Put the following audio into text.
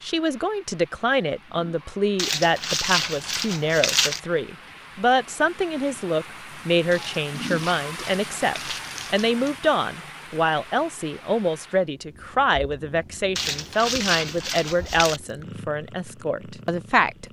She was going to decline it on the plea that the path was too narrow for 3, but something in his look made her change her mind and accept, and they moved on, while Elsie, almost ready to cry with vexation, fell behind with Edward Allison for an escort. The fact